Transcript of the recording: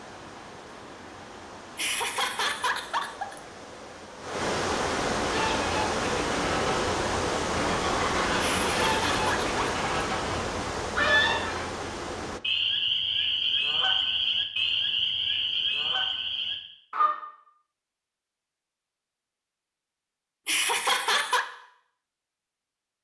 (no speech)